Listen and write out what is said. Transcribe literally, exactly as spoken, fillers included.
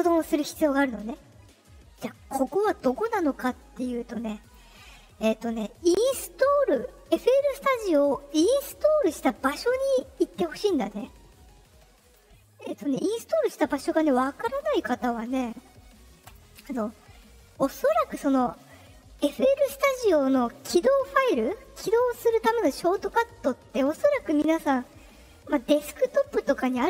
動をする必要があるのね。じゃあ、ここはどこなのかっていうとね、えっとね、インストール、エフエル スタジオをインストールした場所に行ってほしいんだね。えっとね、インストールした場所がね、わからない方はね、あの、おそらくその、エフエル スタジオの起動ファイル、起動するためのショートカットっておそらく皆さん、まあ、デスクトップとかにあ